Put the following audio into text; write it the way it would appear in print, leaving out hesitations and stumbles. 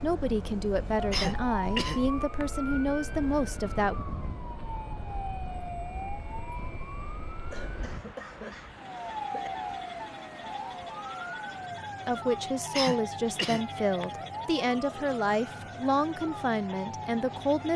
Nobody can do it better than I, being the person who knows the most of that. Of which his soul is just then filled. The end of her life, long confinement, and the coldness